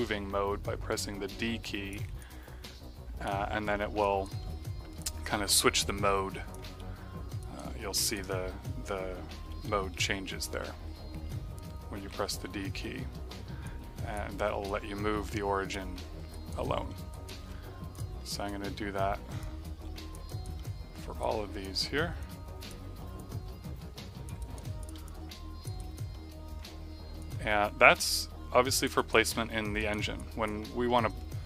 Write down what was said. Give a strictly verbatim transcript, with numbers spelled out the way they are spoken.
moving mode by pressing the D key, uh, and then it will kind of switch the mode. Uh, you'll see the, the mode changes there when you press the D key, and that'll let you move the origin alone. So I'm going to do that for all of these here. And that's obviously for placement in the engine. When we want to